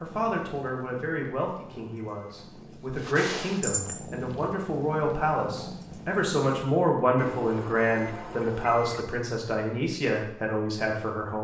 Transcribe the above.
Her father told her what a very wealthy king he was, with a great kingdom and a wonderful royal palace, ever so much more wonderful and grand than the palace the Princess Dionysia had always had for her home.